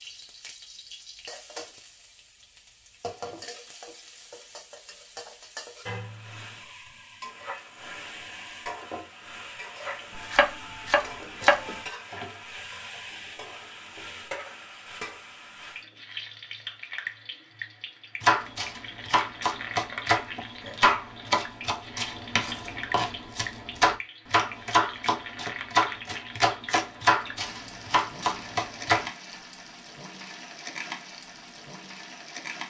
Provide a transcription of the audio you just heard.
(no speech)